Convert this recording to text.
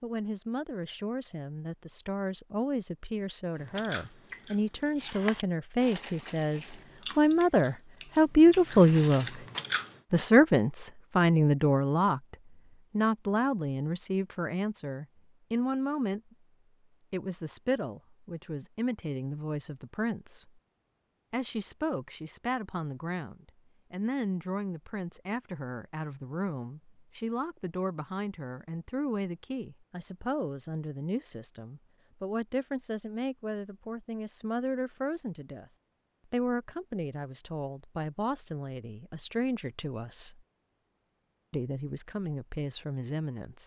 But when his mother assures him that the stars always appear so to her, and he turns to look in her face, he says, "Why, mother, how beautiful you look!" The servants, finding the door locked, knocked loudly and received for answer, in one moment, it was the spittle, which was imitating the voice of the prince. As she spoke she spat upon the ground, and then, drawing the prince after her out of the room, she locked the door behind her and threw away the key. I suppose under the new system, but what difference does it make whether the poor thing is smothered or frozen to death? They were accompanied, I was told, by a Boston lady, a stranger to us, that he was coming apace from his eminence.